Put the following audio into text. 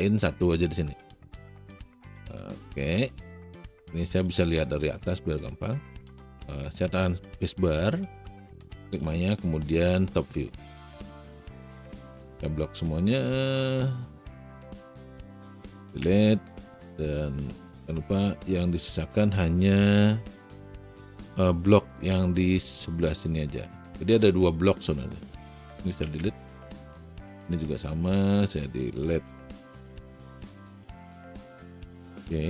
Ini satu aja di sini. Oke, ini saya bisa lihat dari atas biar gampang. Saya tahan spacebar, klik mainnya, kemudian top view. Saya blok semuanya, delete, dan jangan lupa yang disisakan hanya blok yang di sebelah sini aja. Jadi ada 2 blok sebenarnya. Ini saya delete, ini juga sama, saya delete. Oke,